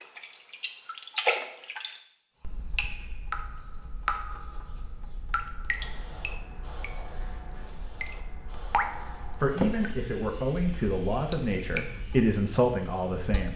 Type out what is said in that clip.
For even if it were owing to the laws of nature, it is insulting all the same.